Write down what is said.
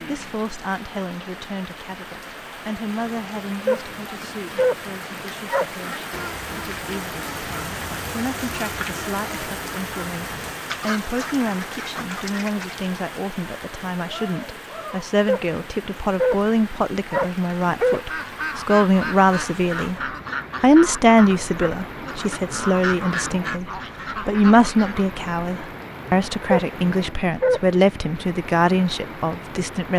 This forced Aunt Helen to return to Caddagat, and her mother had induced her to sue for a judicial separation, which is easily obtained, when I contracted a slight attack of influenza, and in poking around the kitchen, doing one of the things I oughtn't at the time I shouldn't, a servant girl tipped a pot of boiling hot liquor over my right foot, scalding it rather severely. "I understand you, Sibylla," she said slowly and distinctly, "but you must not be a coward." Aristocratic English parents who had left him to the guardianship of distant relatives